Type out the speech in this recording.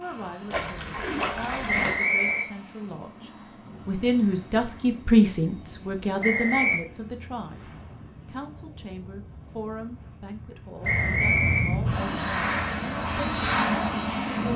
arrival at Wembley, crowds entered the great central lodge, within whose dusky precincts were gathered the magnates of the tribe. Council chamber, forum, banquet hall, and dancing hall all filled, and were spacious enough for 2 or